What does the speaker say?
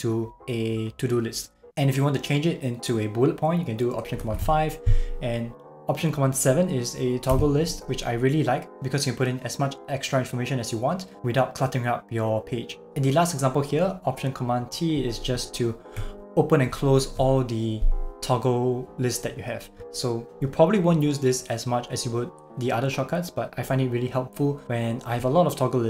to a to-do list. And if you want to change it into a bullet point, you can do Option Command 5. And Option Command 7 is a toggle list, which I really like because you can put in as much extra information as you want without cluttering up your page. In the last example here, Option Command T is just to open and close all the toggle list that you have. So you probably won't use this as much as you would the other shortcuts, but I find it really helpful when I have a lot of toggle lists